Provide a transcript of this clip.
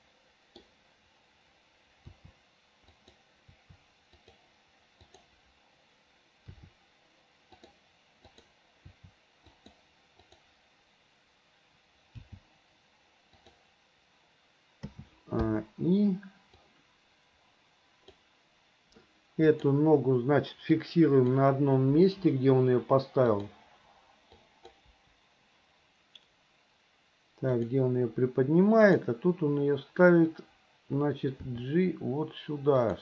И эту ногу, значит, фиксируем на одном месте, где он ее поставил. Так, где он ее приподнимает, а тут он ее ставит, значит, G вот сюда.